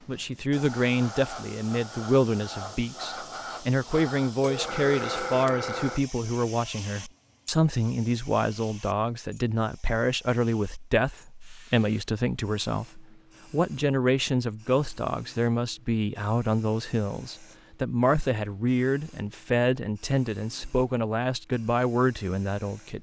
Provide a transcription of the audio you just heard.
but she threw the grain deftly amid the wilderness of beaks, and her quavering voice carried as far as the two people who were watching her. Something in these wise old dogs that did not perish utterly with death, Emma used to think to herself. What generations of ghost dogs there must be out on those hills, that Martha had reared and fed and tended and spoken a last goodbye word to in that old kitchen.